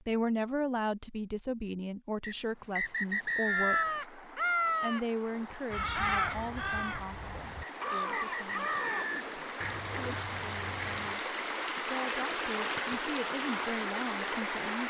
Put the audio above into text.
They were never allowed to be disobedient or to shirk lessons or work, and they were encouraged to have all the fun possible during the summer. The adult group, you see, it isn't very long since the